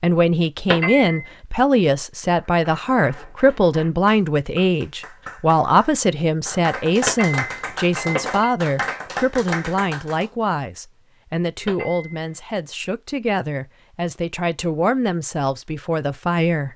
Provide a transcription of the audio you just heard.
And when he came in, Peleus sat by the hearth, crippled and blind with age, while opposite him sat Aeson, Jason's father, crippled and blind likewise. And the two old men's heads shook together as they tried to warm themselves before the fire.